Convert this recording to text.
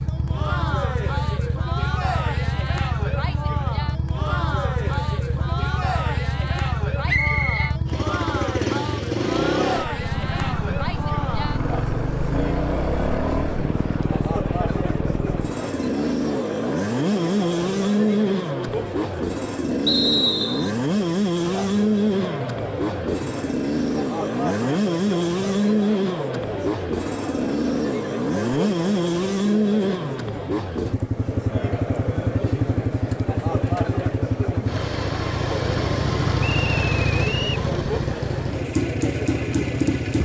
(no speech)